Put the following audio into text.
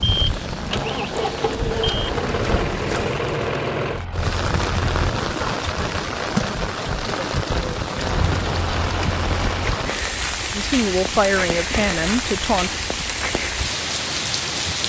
Continual firing of cannon to taunt